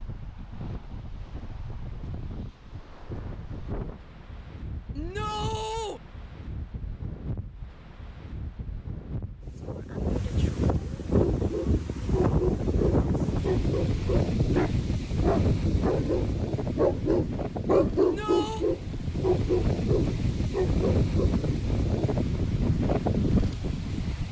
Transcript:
No!